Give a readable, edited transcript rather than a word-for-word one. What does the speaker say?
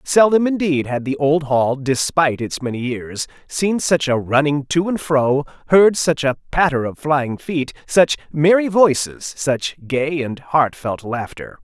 Seldom indeed had the old hall, despite its many years, seen such a running to and fro, heard such a patter of flying feet, such merry voices, such gay and heartfelt laughter.